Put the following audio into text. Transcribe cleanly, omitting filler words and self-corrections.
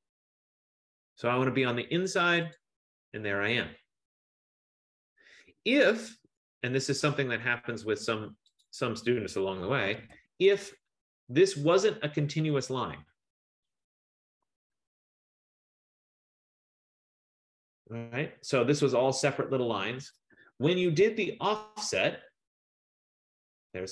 So I want to be on the inside, and there I am. If, and this is something that happens with some students along the way, if this wasn't a continuous line, all right? So this was all separate little lines. When you did the offset, there's